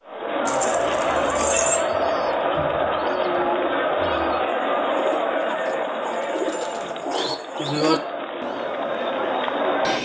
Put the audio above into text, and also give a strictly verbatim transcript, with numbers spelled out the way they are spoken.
Good.